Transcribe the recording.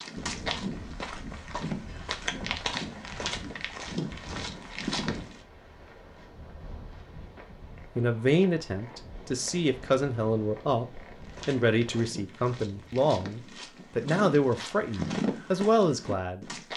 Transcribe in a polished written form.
In a vain attempt to see if Cousin Helen were up and ready to receive company, long, that now they were frightened as well as glad